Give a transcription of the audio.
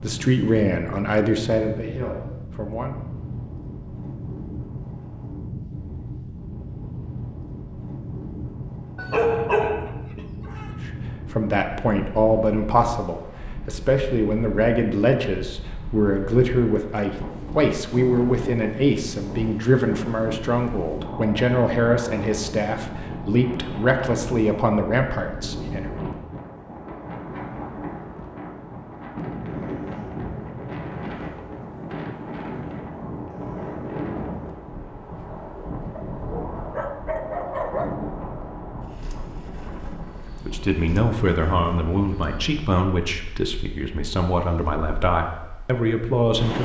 The street ran on either side of the hill from one. From that point, all but impossible, especially when the ragged ledges were aglitter with ice. Twice we were within an ace of being driven from our stronghold, when General Harris and his staff leaped recklessly upon the ramparts. Which did me no further harm than wound my cheekbone, which disfigures me somewhat under my left eye. Every applause and